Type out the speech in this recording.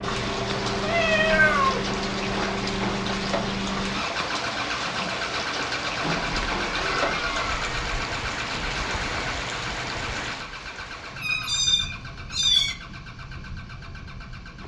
(no speech)